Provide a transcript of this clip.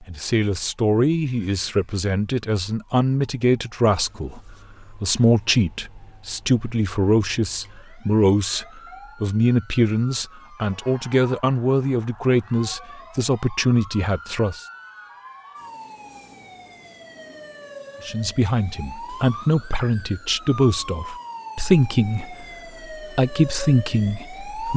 In the sailor's story, he is represented as an unmitigated rascal, a small cheat, stupidly ferocious, morose, of mean appearance, and altogether unworthy of the greatness this opportunity had thrust. Behind him, and no parentage to boast of. I keep thinking,